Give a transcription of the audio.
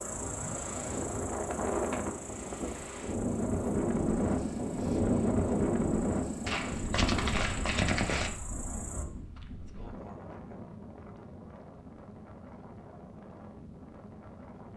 (no speech)